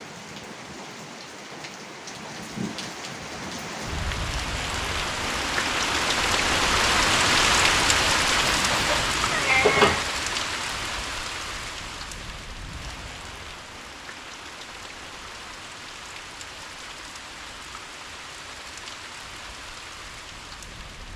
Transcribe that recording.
(no speech)